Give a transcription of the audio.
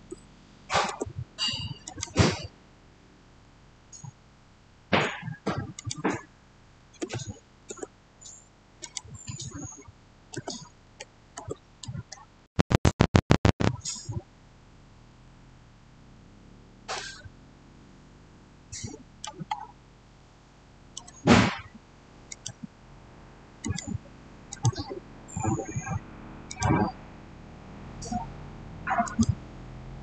(no speech)